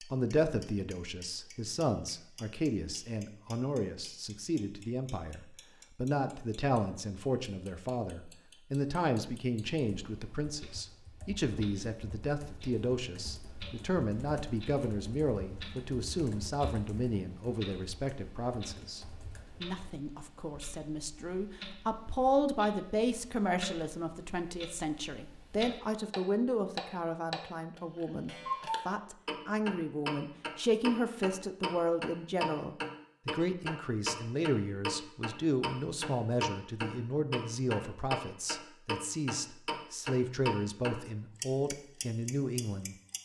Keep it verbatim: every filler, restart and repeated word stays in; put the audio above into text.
On the death of Theodosius, his sons, Arcadius and Honorius, succeeded to the empire, but not to the talents and fortune of their father, and the times became changed with the princes. Each of these, after the death of Theodosius, determined not to be governors merely, but to assume sovereign dominion over their respective provinces. Nothing, of course, said Miss Drew, appalled by the base commercialism of the twentieth century. Then out of the window of the caravan climbed a woman, a fat, angry woman, shaking her fist at the world in general. The great increase in later years was due in no small measure to the inordinate zeal for profits that seized slave traders both in Old and in New England.